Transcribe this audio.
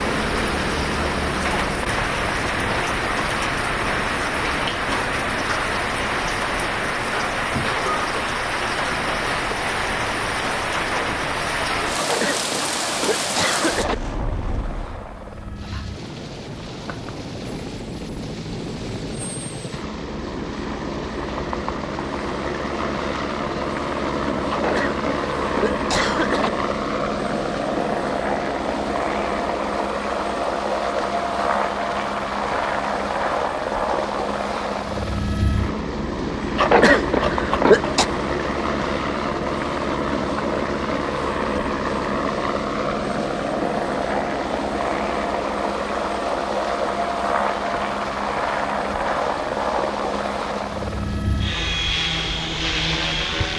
(no speech)